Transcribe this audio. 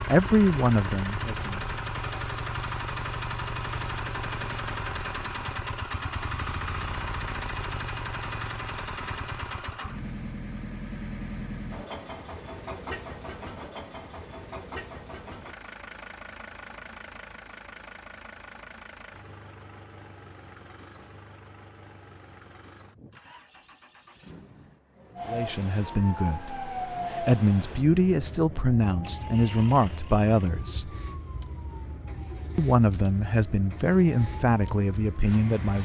Every one of them. Has been good. Edmund's beauty is still pronounced and is remarked by others. One of them has been very emphatically of the opinion that my